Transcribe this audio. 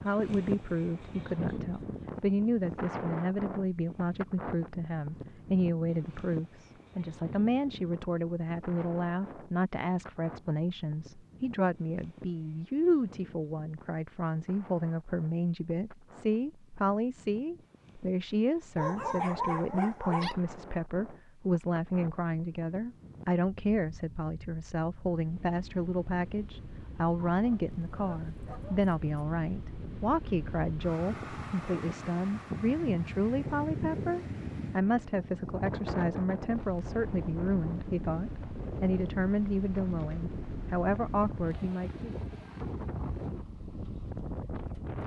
How it would be proved, he could not tell, but he knew that this would inevitably be logically proved to him, and he awaited the proofs. And just like a man, she retorted with a happy little laugh, not to ask for explanations. He drawed me a beautiful one, cried Phronsie, holding up her mangy bit. See, Polly, see? There she is, sir, said Mr. Whitney, pointing to Mrs. Pepper, who was laughing and crying together. I don't care, said Polly to herself, holding fast her little package. I'll run and get in the car. Then I'll be all right. Walkie, cried Joel, completely stunned. Really and truly, Polly Pepper? I must have physical exercise or my temper will certainly be ruined, he thought, and he determined he would go mowing, however awkward he might be.